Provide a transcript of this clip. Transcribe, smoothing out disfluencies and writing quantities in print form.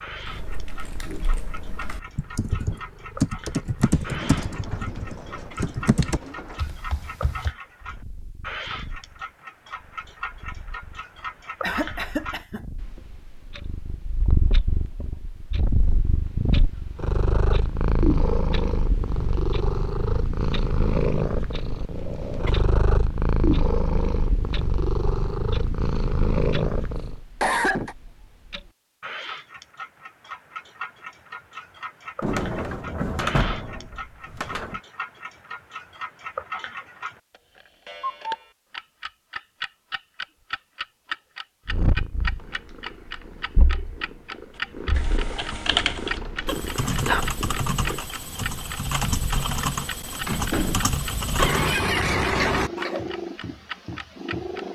(no speech)